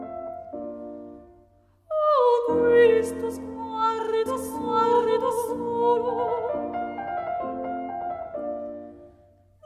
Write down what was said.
(no speech)